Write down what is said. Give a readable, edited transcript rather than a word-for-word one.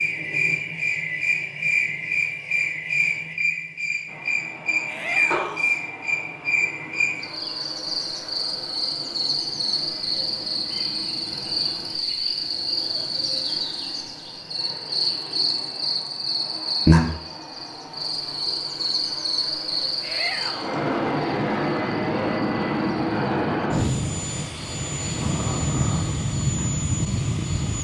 Nem.